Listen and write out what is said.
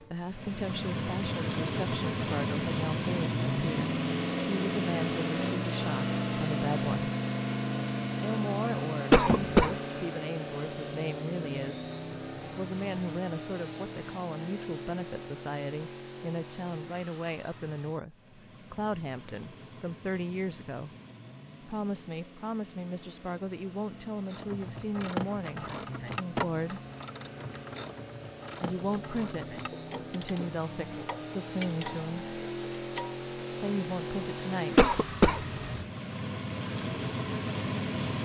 The half-contemptuous fashions reception starter had now failed to appear. He was a man who had received a shock, and a bad one. Aylmore, or Ainsworth, Stephen Ainsworth, his name really is, was a man who ran a sort of what they call a mutual benefit society in a town right away up in the north, Cloudhampton, some 30 years ago. Promise me, Mr. Spargo, that you won't tell him until you've seen me in the morning," he implored. "And you won't print it," continued Elphick, still clinging to him. "Say you won't print it tonight."